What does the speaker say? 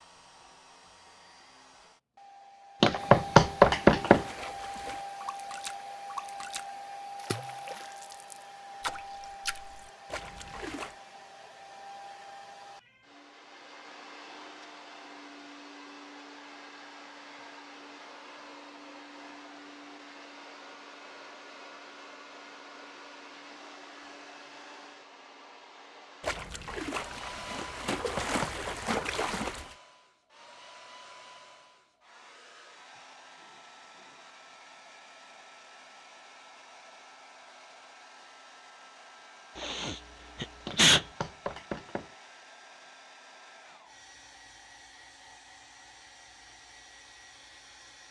(no speech)